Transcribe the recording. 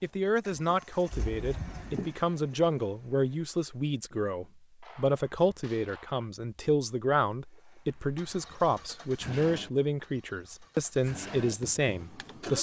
If the earth is not cultivated, it becomes a jungle where useless weeds grow. But if a cultivator comes and tills the ground, it produces crops which nourish living creatures. In essence, it is the same.